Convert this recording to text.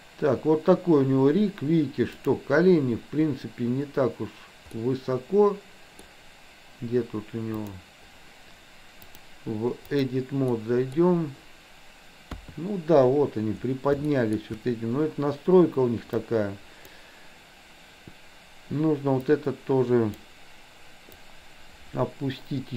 Так, вот такой у него рик. Видите, что колени в принципе не так уж высоко. Где тут у него? В Edit Mode зайдем. Ну да, вот они приподнялись вот этим. Но это настройка у них такая. Нужно вот этот тоже опустить